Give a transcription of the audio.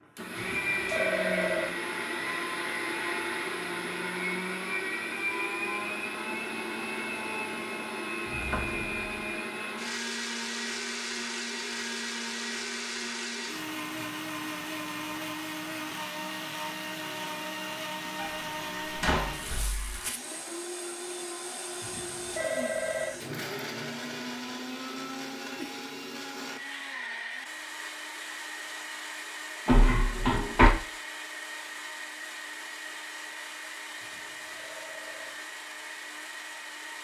(no speech)